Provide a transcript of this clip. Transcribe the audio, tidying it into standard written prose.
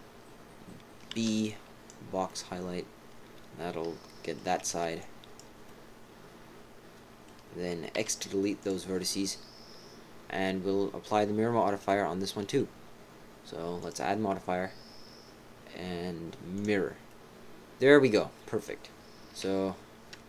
B box highlight. That'll get that side. Then X to delete those vertices. And we'll apply the mirror modifier on this one too. So let's add modifier and mirror. There we go. Perfect. So